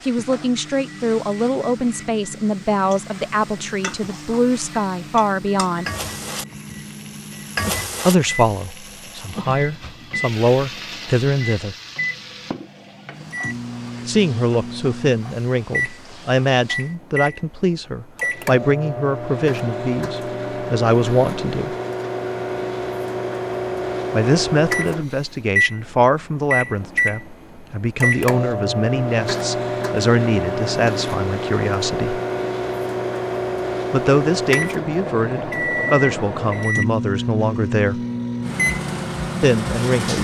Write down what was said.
He was looking straight through a little open space in the boughs of the apple tree to the blue sky far beyond. Others follow, some higher, some lower, hither and thither. Seeing her look so thin and wrinkled, I imagine that I can please her by bringing her a provision of bees, as I was wont to do. By this method of investigation, far from the labyrinth trap, I become the owner of as many nests as are needed to satisfy my curiosity. But though this danger be averted, others will come when the mother is no longer there. Thin and wrinkled,